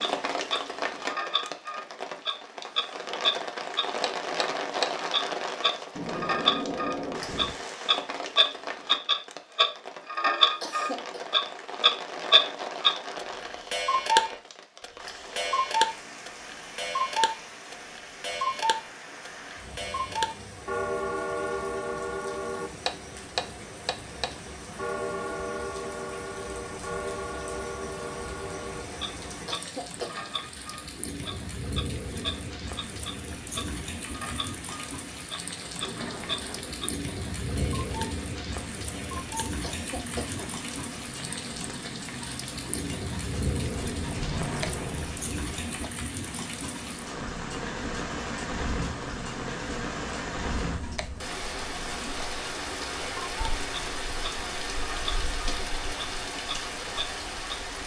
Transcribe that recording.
(no speech)